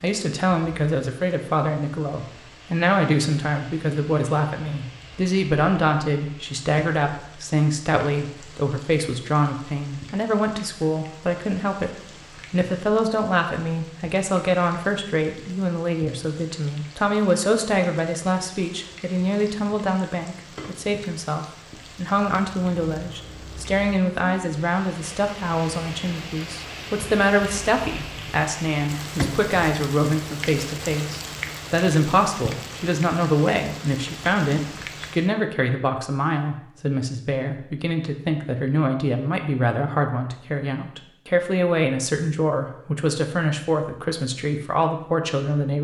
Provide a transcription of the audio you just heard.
I used to tell him because I was afraid of Father Niccolo, and now I do sometimes because the boys laugh at me. Dizzy but undaunted, she staggered up, saying stoutly, though her face was drawn with pain, "I never went to school, but I couldn't help it. And if the fellows don't laugh at me, I guess I'll get on first rate. You and the lady are so good to me." Tommy was so staggered by this last speech that he nearly tumbled down the bank, but saved himself, and hung onto the window ledge, staring in with eyes as round as the stuffed owls on the chimney-piece. "What's the matter with Steffi?" asked Nan, whose quick eyes were roving from face to face. "That is impossible. She does not know the way, and if she found it, she could never carry the box a mile," said Mrs. Bear, beginning to think that her new idea might be rather a hard one to carry out. Carefully away in a certain drawer, which was to furnish forth a Christmas tree for all the poor children of the neighborhood,